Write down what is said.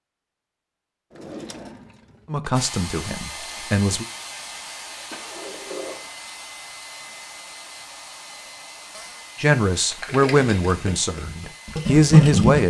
I'm accustomed to him, and was generous where women were concerned. He is in his way